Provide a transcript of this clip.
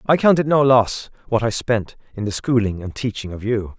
I count it no loss what I spent in the schooling and teaching of you.